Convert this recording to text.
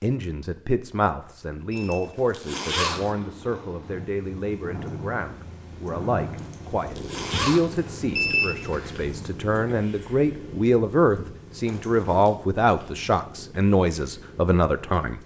engines at pits' mouths and lean old horses that had worn the circle of their daily labor into the ground were alike quiet. Wheels had ceased for a short space to turn, and the great wheel of earth seemed to revolve without the shocks and noises of another time.